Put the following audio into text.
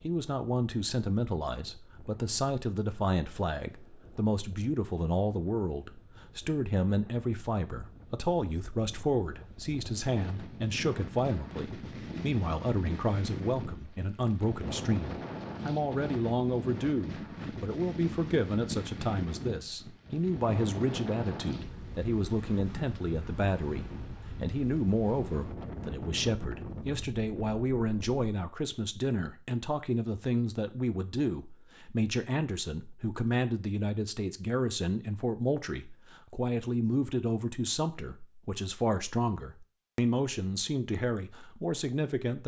He was not one to sentimentalize, but the sight of the defiant flag, the most beautiful in all the world, stirred him in every fiber. A tall youth rushed forward, seized his hand, and shook it violently, meanwhile uttering cries of welcome in an unbroken stream. "I'm already long overdue, but it will be forgiven at such a time as this." He knew by his rigid attitude that he was looking intently at the battery, and he knew, moreover, that it was Shepard. "Yesterday, while we were enjoying our Christmas dinner and talking of the things that we would do, Major Anderson, who commanded the United States garrison in Fort Moultrie, quietly moved it over to Sumter, which is far stronger." The emotion seemed to Harry more significant